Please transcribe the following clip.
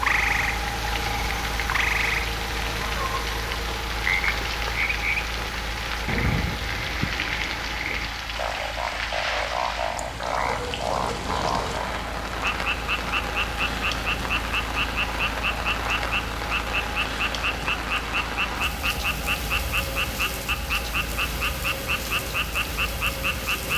(no speech)